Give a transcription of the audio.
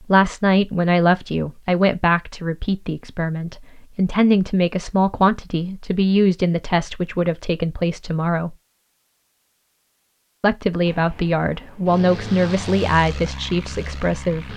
Last night, when I left you, I went back to repeat the experiment, intending to make a small quantity to be used in the test which would have taken place tomorrow. Reflectively about the yard, while Noakes nervously eyed his chief's expressive,